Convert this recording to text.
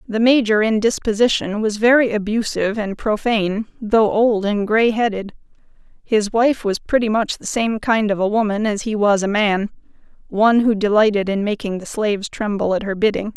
The major in disposition was very abusive and profane, though old and gray-headed. His wife was pretty much the same kind of a woman as he was a man, one who delighted in making the slaves tremble at her bidding.